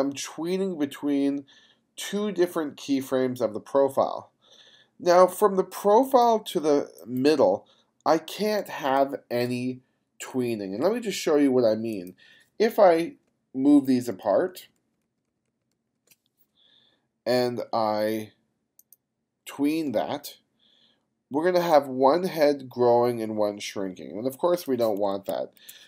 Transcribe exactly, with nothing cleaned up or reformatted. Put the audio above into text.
I'm tweening between two different keyframes of the profile. Now, from the profile to the middle, I can't have any tweening. And let me just show you what I mean. If I move these apart and I tween that, we're going to have one head growing and one shrinking. And of course we don't want that.